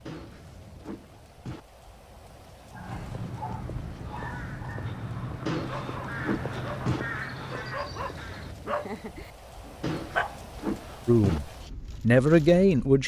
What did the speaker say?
Room. Never again would